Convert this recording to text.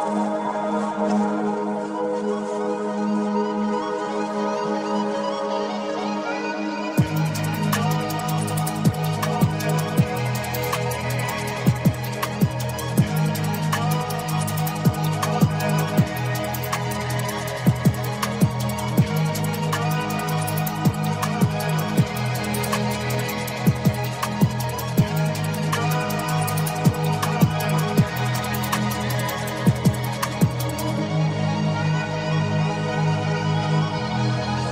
(no speech)